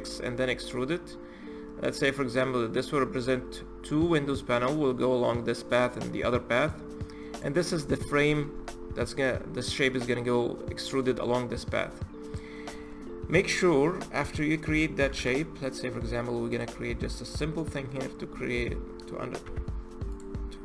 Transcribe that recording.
and then extrude it. Let's say, for example, that this will represent 2 windows panel will go along this path and the other path, and this is the frame this shape is gonna go extruded along this path. Make sure after you create that shape, let's say for example we're gonna create just a simple thing here to